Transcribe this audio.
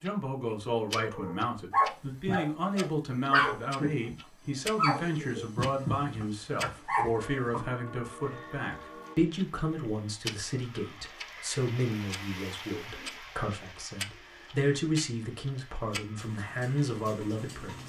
Jumbo goes all right when mounted, but being unable to mount without aid, he seldom ventures abroad by himself, for fear of having to foot back. Bid you come at once to the city gate, so many of you as would, Carfax said, there to receive the king's pardon from the hands of our beloved prince.